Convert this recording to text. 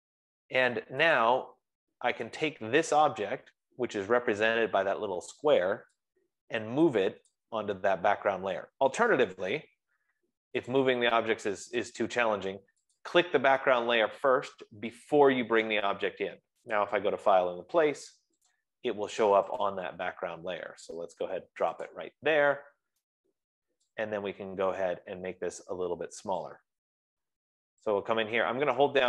And now I can take this object, which is represented by that little square, and move it onto that background layer. Alternatively, if moving the objects is too challenging, click the background layer first before you bring the object in. Now, if I go to File and Place, it will show up on that background layer. So let's go ahead and drop it right there. And then we can go ahead and make this a little bit smaller. So we'll come in here. I'm going to hold down